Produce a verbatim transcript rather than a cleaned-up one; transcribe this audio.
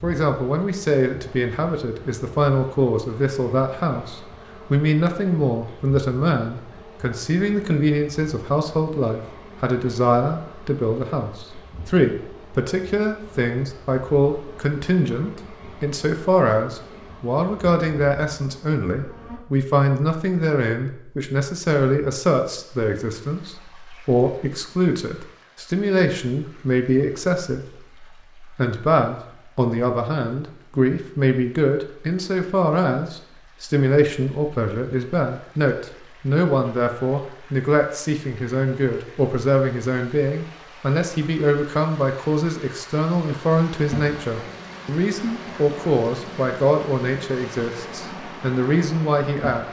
For example, when we say that to be inhabited is the final cause of this or that house, we mean nothing more than that a man, conceiving the conveniences of household life, had a desire to build a house. three. Particular things I call contingent, insofar as, while regarding their essence only, we find nothing therein which necessarily asserts their existence, or excludes it. Stimulation may be excessive and bad. On the other hand, grief may be good insofar as stimulation or pleasure is bad. Note, no one, therefore, neglects seeking his own good or preserving his own being, unless he be overcome by causes external and foreign to his nature. The reason or cause why God or nature exists, and the reason why he acts,